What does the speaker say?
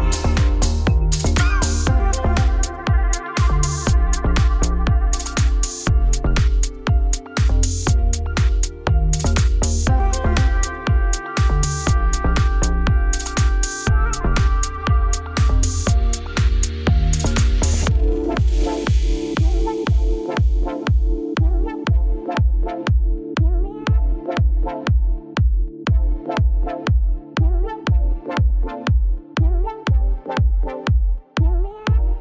(no speech)